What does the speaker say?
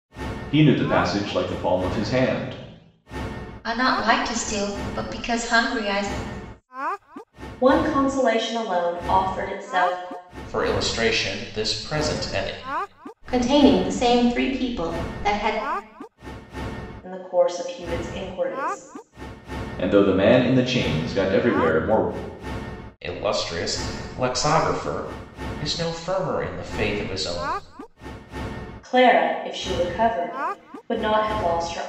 He knew the passage like the palm of his hand. I not like to steal, but because hungry I... One consolation alone offered itself. For illustration, this present edit. Containing the same 3 people that had... in the course of Hewitt's inquiries. And though the man in the chains got everywhere more... illustrious lexicographer is no firmer in the faith of his own. Clara, if she recovered, would not have lost her